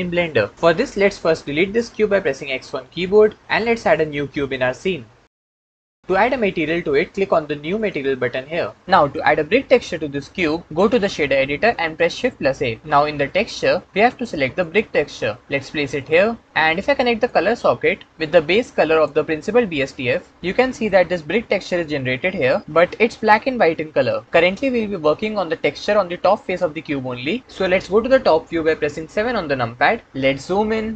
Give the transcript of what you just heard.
in Blender. For this, let's first delete this cube by pressing X on keyboard, and let's add a new cube in our scene. To add a material to it, click on the new material button here. Now to add a brick texture to this cube, go to the shader editor and press Shift+A. Now in the texture, we have to select the brick texture. Let's place it here, and if I connect the color socket with the base color of the principal BSDF, you can see that this brick texture is generated here, but it's black and white in color. Currently we will be working on the texture on the top face of the cube only. So let's go to the top view by pressing 7 on the numpad. Let's zoom in.